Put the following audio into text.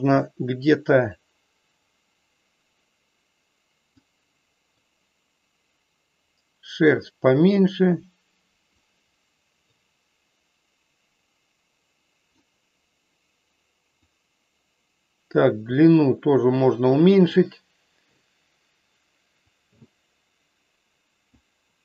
где-то шерсть поменьше. Так, длину тоже можно уменьшить.